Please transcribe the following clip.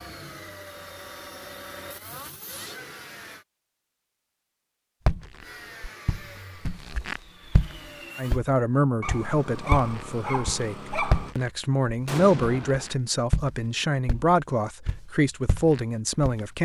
And without a murmur to help it on for her sake. Next morning, Melbury dressed himself up in shining broadcloth, creased with folding and smelling of